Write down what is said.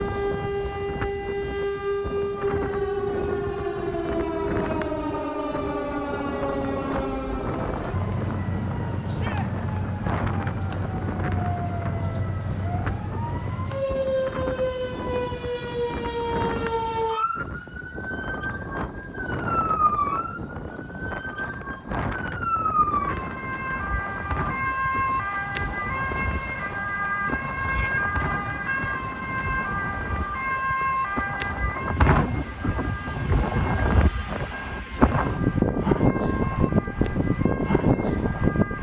(no speech)